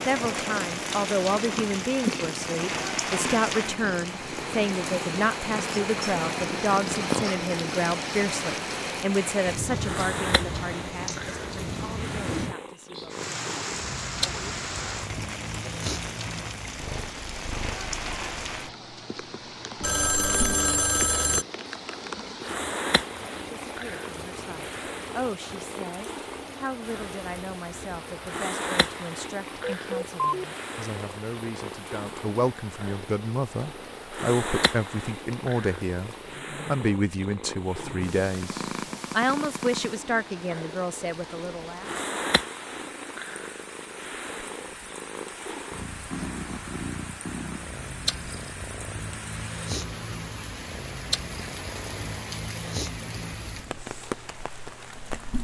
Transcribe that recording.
Several times, although all the human beings were asleep, the scout returned, saying that they could not pass through the crowd, but the dogs had scented him and growled fiercely, and would set up such a barking when the party passed as to bring all the dogs out to see what was "Oh," she said, "how little did I know myself that the best way to instruct and counsel me." As I have no reason to doubt a welcome from your good mother, I will put everything in order here, and be with you in 2 or 3 days. "I almost wish it was dark again," the girl said with a little laugh.